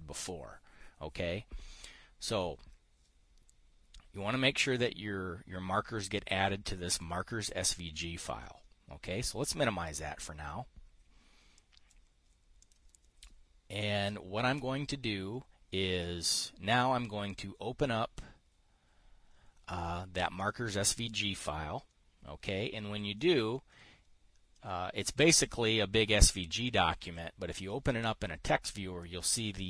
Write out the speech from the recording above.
before. Okay, so you want to make sure that your markers get added to this markers SVG file. Okay, so let's minimize that for now. And what I'm going to do is now I'm going to open up that markers SVG file. Okay, and when you do, it's basically a big SVG document, but if you open it up in a text viewer, you'll see the